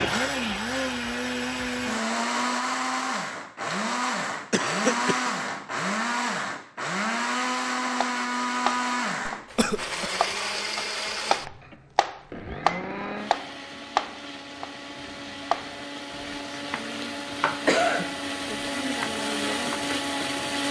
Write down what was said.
(no speech)